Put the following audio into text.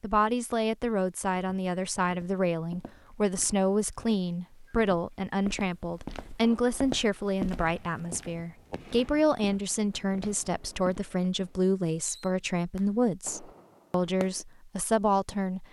The bodies lay at the roadside on the other side of the railing, where the snow was clean, brittle, and untrampled, and glistened cheerfully in the bright atmosphere. Gabriel Anderson turned his steps toward the fringe of blue lace for a tramp in the woods. Soldiers, a subaltern,